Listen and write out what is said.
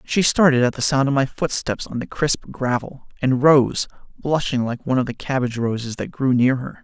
She started at the sound of my footsteps on the crisp gravel and rose, blushing like one of the cabbage roses that grew near her.